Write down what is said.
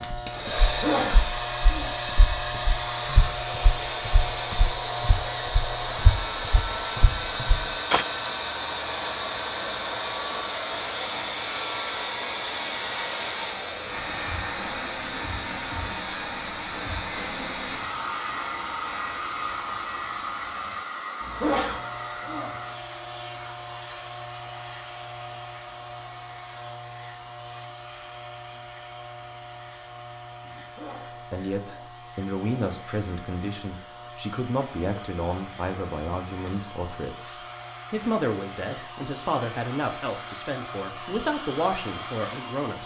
And yet, in Rowena's present condition, she could not be acted on either by argument or threats. His mother was dead, and his father had enough else to spend for, without the washing or a grown-up